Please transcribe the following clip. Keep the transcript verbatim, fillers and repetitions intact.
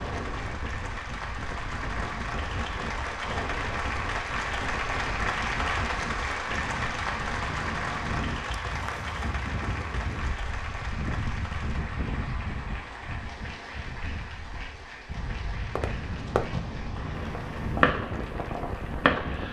(no speech)